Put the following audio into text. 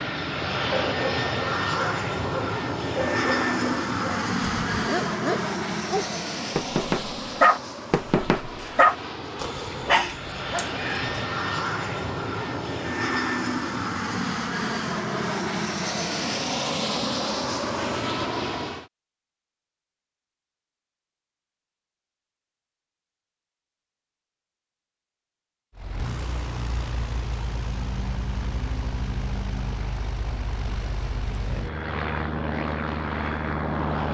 (no speech)